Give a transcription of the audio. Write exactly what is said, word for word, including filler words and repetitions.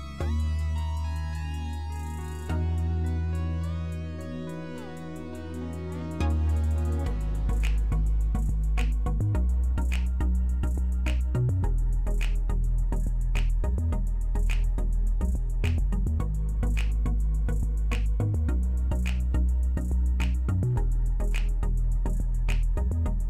You